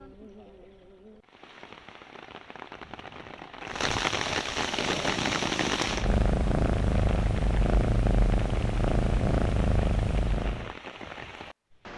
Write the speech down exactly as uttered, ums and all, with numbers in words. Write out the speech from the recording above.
(no speech)